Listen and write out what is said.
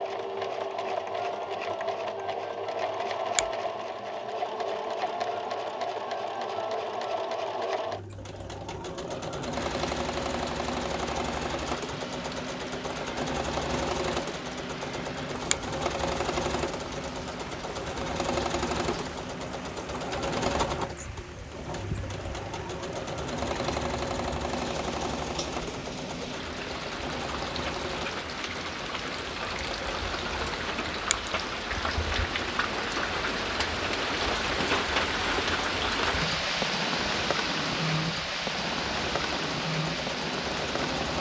(no speech)